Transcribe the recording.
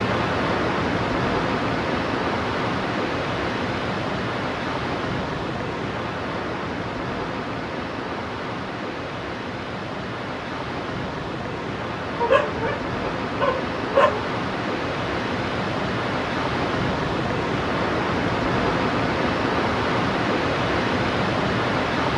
(no speech)